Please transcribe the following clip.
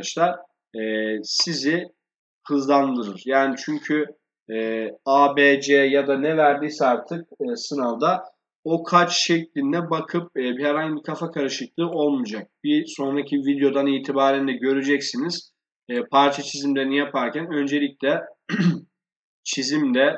arkadaşlar sizi hızlandırır. Yani çünkü A, B, C ya da ne verdiyse artık sınavda o kaç şeklinde bakıp herhangi bir kafa karışıklığı olmayacak. Bir sonraki videodan itibaren de göreceksiniz. Parça çizimlerini yaparken öncelikle çizimde